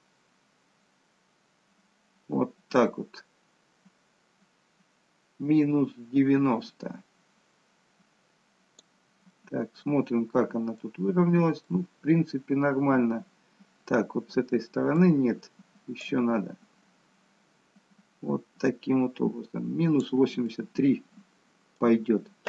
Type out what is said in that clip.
Вот так вот. Минус 90. Так, смотрим, как она тут выровнялась. Ну, в принципе, нормально. Так, вот с этой стороны нет. Еще надо. Вот таким вот образом. Минус 83 пойдет.